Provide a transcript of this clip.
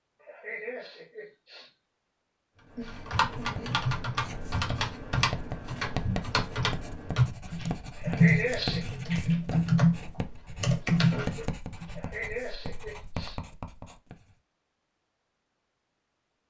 (no speech)